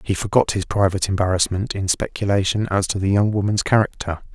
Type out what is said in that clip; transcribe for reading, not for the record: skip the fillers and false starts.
He forgot his private embarrassment in speculation as to the young woman's character.